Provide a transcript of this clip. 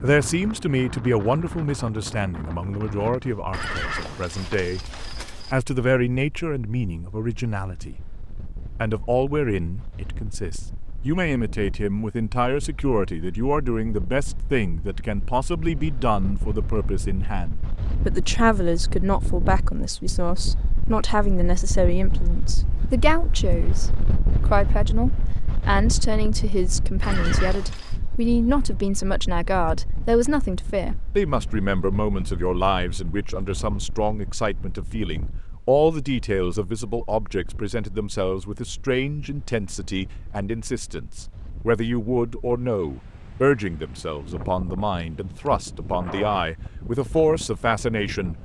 There seems to me to be a wonderful misunderstanding among the majority of architects of the present day as to the very nature and meaning of originality, and of all wherein it consists. You may imitate him with entire security that you are doing the best thing that can possibly be done for the purpose in hand. But the travellers could not fall back on this resource, not having the necessary implements. The gauchos, cried Paganel, and turning to his companions he added, we need not have been so much on our guard. There was nothing to fear. They must remember moments of your lives in which, under some strong excitement of feeling, all the details of visible objects presented themselves with a strange intensity and insistence, whether you would or no, urging themselves upon the mind and thrust upon the eye with a force of fascination